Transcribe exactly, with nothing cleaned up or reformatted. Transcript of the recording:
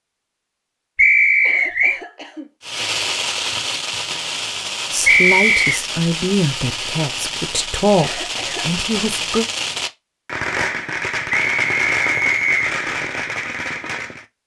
Slightest idea that cats could talk, and he was good.